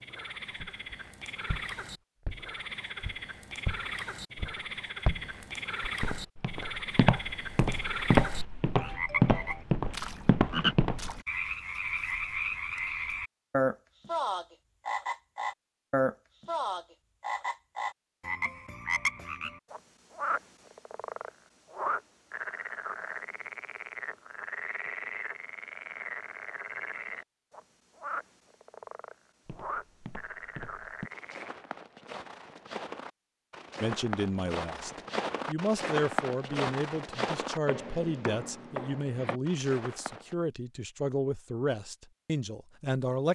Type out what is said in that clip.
Frog. Frog. Mentioned in my last. You must therefore be enabled to discharge petty debts that you may have leisure with security to struggle with the rest, Angel, and our